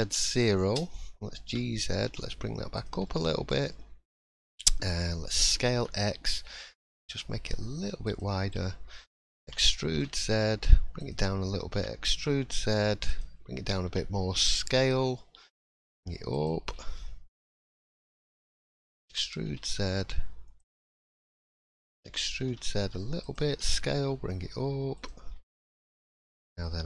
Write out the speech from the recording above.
0. Let's GZ. Let's bring that back up a little bit. Let's scale X. Just make it a little bit wider. Extrude Z. Bring it down a little bit. Extrude Z. Bring it down a bit more. Scale. Bring it up. Extrude Z. Extrude Z a little bit. Scale. Bring it up. Now then